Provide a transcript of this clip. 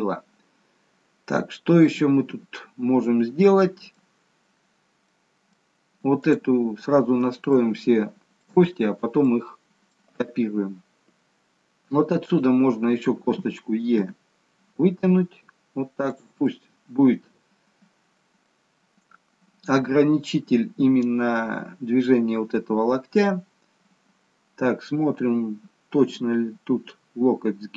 Так, что еще мы тут можем сделать? Вот эту сразу настроим все кости, а потом их копируем. Вот отсюда можно еще косточку Е вытянуть. Вот так. Пусть будет ограничитель именно движения вот этого локтя. Так, смотрим, точно ли тут локоть